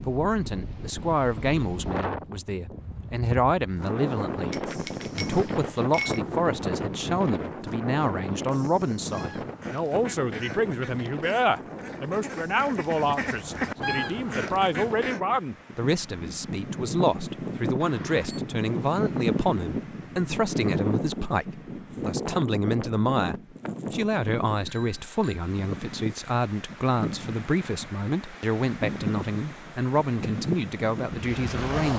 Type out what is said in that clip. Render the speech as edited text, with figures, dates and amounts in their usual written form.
for Warrenton, the squire of Gamel's man, was there, and had eyed him malevolently, and talk with the Locksley foresters had shown them to be now ranged on Robin's side. Know also that he brings with him Hubert, the most renowned of all archers, and that he deems the prize already won. The rest of his speech was lost through the one addressed turning violently upon him and thrusting at him with his pike, thus tumbling him into the mire. She allowed her eyes to rest fully on young Fitzooth's ardent glance for the briefest moment. She went back to Nottingham, and Robin continued to go about the duties of a ranger.